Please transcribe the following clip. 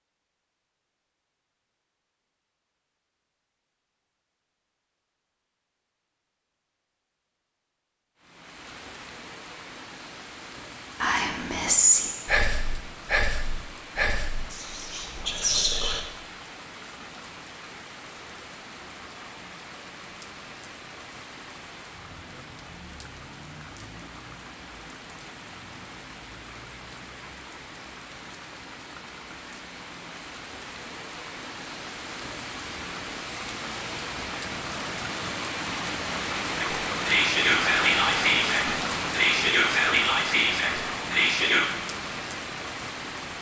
I miss you. These video very light effect. These video.